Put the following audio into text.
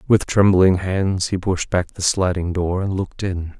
With trembling hands, he pushed back the sliding door and looked in.